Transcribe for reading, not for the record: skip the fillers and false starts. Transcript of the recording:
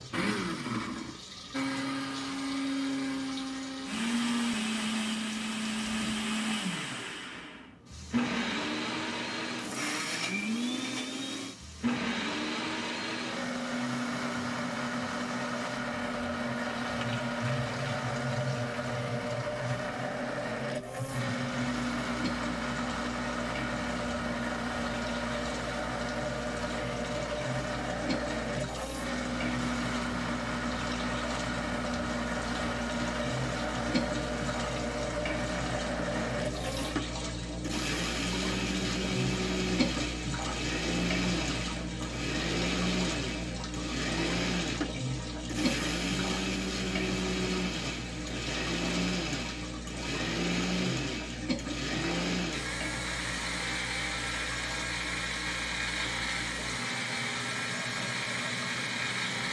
(no speech)